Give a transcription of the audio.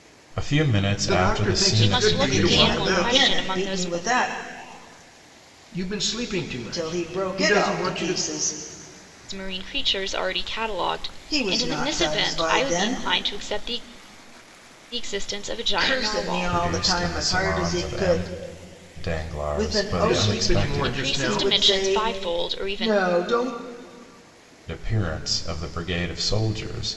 A few minutes after the scene of with that. You've been sleeping too much. Till he broke it off to pieces. Marine creatures already cataloged. And in this event, I would be inclined to accept the existence of a giant narwhal. Me all the time as hard as he could. Danglars, with an increase his dimensions fivefold or even... No, don't... The appearance of the brigade of soldiers